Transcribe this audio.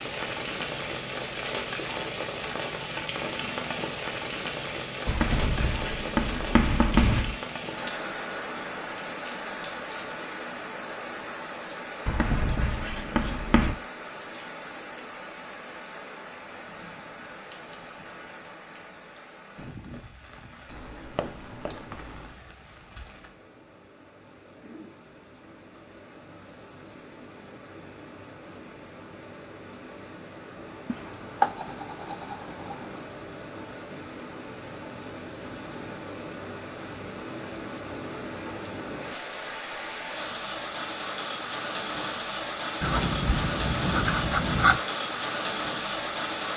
(no speech)